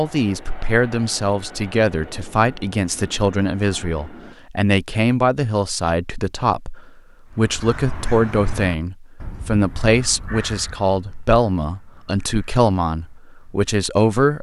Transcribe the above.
All these prepared themselves together to fight against the children of Israel, and they came by the hillside to the top, which looketh toward Dothain, from the place which is called Belma unto Kilmon, which is over